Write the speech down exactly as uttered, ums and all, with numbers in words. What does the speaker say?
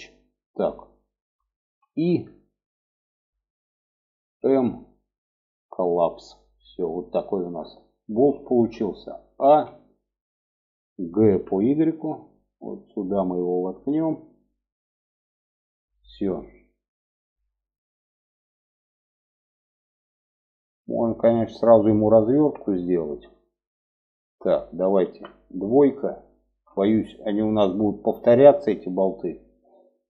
Так. И М коллапс. Все, вот такой у нас болт получился. А, Г по Y. Вот сюда мы его воткнем. Все. Можно, конечно, сразу ему развертку сделать. Так, давайте. Двойка. Боюсь, они у нас будут повторяться, эти болты.